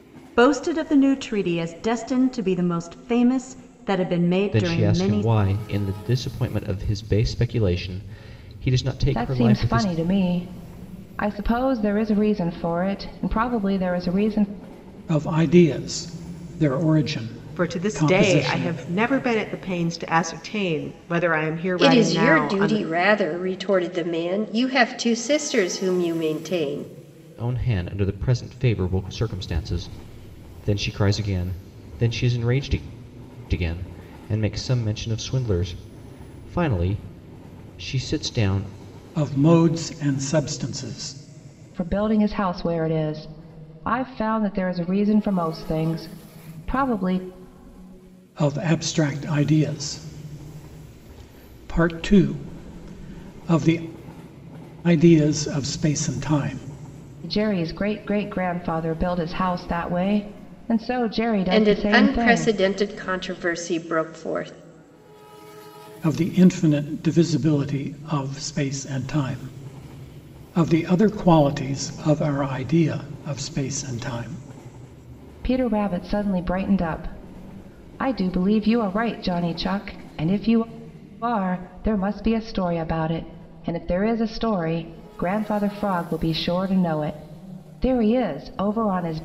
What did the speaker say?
boasted of the new treaty as destined to be the most famous that had been made during many... Then she asked him why, in the disappointment of his base speculation, he does not take her life with his... That seems funny to me. I suppose there is a reason for it, and probably there is a reason... Of ideas, their origin. For to this day, I have never been at the pains to ascertain whether I am here writing now... It is your duty, rather, retorted the man. You have 2 sisters whom you maintain. ...own hand under the present favorable circumstances. Then she cries again. Then she is enraged again, and makes some mention of swindlers. Finally, she sits down... Of modes and substances. For building his house where it is. I've found that there is a reason for most things. Probably... Of abstract ideas. Part 2. Of the ideas of space and time. Jerry's great-great-grandfather built his house that way, and so Jerry does the same thing. And an unprecedented controversy broke forth. Of the infinite divisibility of space and time. Of the other qualities of our idea of space and time. Peter Rabbit suddenly brightened up. I do believe you are right, Johnny Chuck, and if you are, there must be a story about it. And if there is a story, Grandfather Frog will be sure to know it. There he is, over on his